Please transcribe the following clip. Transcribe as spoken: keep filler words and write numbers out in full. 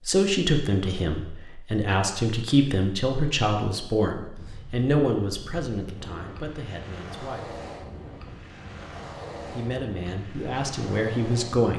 So she took them to him, and asked him to keep them till her child was born, and no one was present at the time but the headman's wife. He met a man who asked him where he was going.